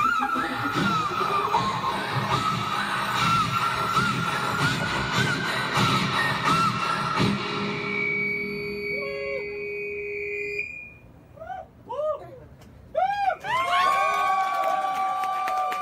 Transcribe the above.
(no speech)